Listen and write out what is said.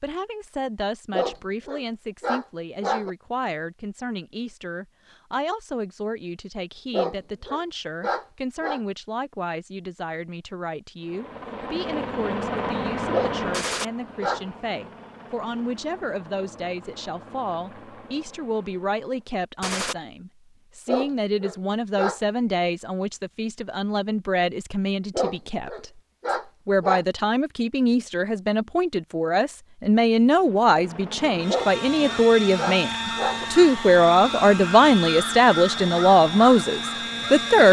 But having said thus much briefly and succinctly as you required concerning Easter, I also exhort you to take heed that the tonsure, concerning which likewise you desired me to write to you, be in accordance with the use of the church and the Christian faith. For on whichever of those days it shall fall, Easter will be rightly kept on the same, seeing that it is one of those 7 days on which the feast of unleavened bread is commanded to be kept, whereby the time of keeping Easter has been appointed for us, and may in no wise be changed by any authority of man, 2 whereof are divinely established in the law of Moses, the 3rd